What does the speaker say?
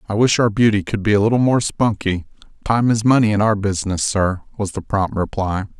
I wish our beauty could be a little more spunky. Time is money in our business, sir, was the prompt reply.